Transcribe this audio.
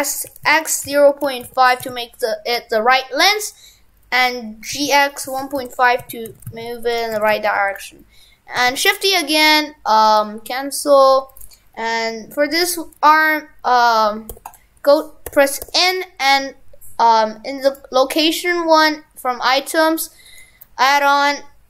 x 0.5 to make it the right length, and gx 1.5 to move it in the right direction. And shift D again, cancel. And for this arm, go press N, and in the location one from items, add on